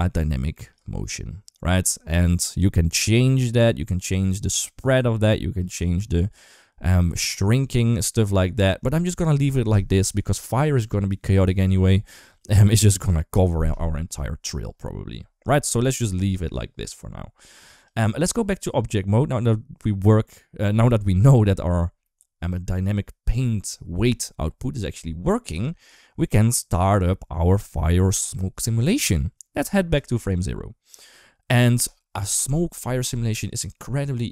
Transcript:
a dynamic motion, right? And you can change that, you can change the spread of that, you can change the shrinking, stuff like that. But I'm just gonna leave it like this because fire is gonna be chaotic anyway. It's just gonna cover our entire trail probably, right? So let's just leave it like this for now. Let's go back to object mode now that we now that we know that our dynamic paint weight output is actually working. We can start up our fire smoke simulation. Let's head back to frame 0. And a smoke fire simulation is incredibly